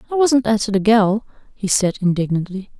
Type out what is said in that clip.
"I wasn't after the gal," he said indignantly.